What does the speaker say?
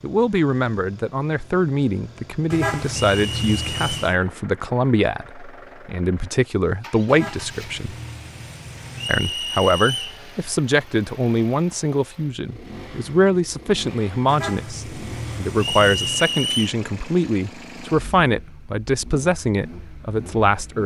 It will be remembered that on their third meeting, the committee had decided to use cast iron for the Columbiad, and in particular, the white description. Iron, however, if subjected to only one single fusion, is rarely sufficiently homogeneous, and it requires a second fusion completely to refine it by dispossessing it of its last earth.